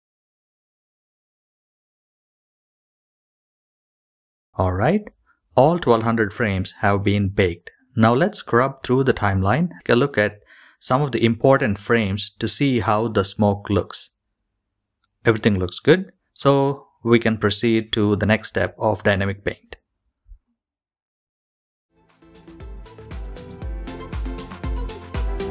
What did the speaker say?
Alright, all 1200 frames have been baked. Now let's scrub through the timeline, take a look at some of the important frames to see how the smoke looks. Everything looks good, so we can proceed to the next step of Dynamic Paint.